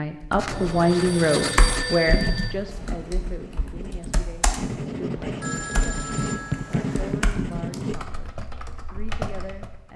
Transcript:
up the winding road, where, just as if it was raining yesterday, stood like 4 large poplars, 3 together